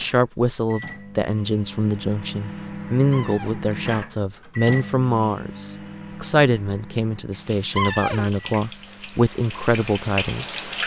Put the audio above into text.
sharp whistle of the engines from the junction mingled with their shouts of "Men from Mars." Excited men came into the station about 9 o'clock with incredible tidings.